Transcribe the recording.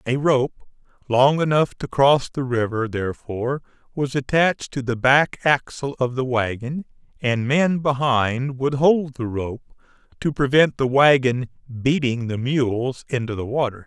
A rope, long enough to cross the river, therefore, was attached to the back axle of the wagon, and men behind would hold the rope to prevent the wagon beating the mules into the water.